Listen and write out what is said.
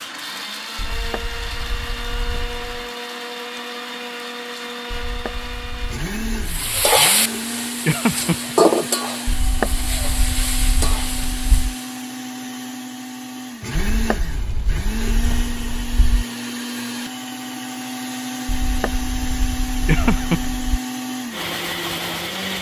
(no speech)